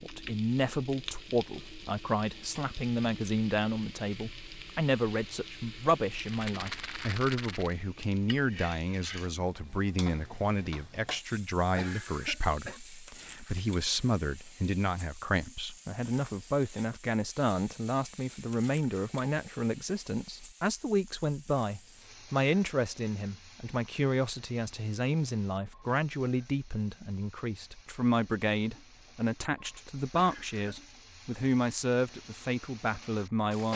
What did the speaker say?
"What ineffable twaddle!" I cried, slapping the magazine down on the table. "I never read such rubbish in my life." I heard of a boy who came near dying as the result of breathing in a quantity of extra dry licorice powder, but he was smothered and did not have cramps. I had enough of both in Afghanistan to last me for the remainder of my natural existence. As the weeks went by, my interest in him and my curiosity as to his aims in life gradually deepened and increased. From my brigade and attached to the Berkshires, with whom I served at the fatal Battle of Maiwand.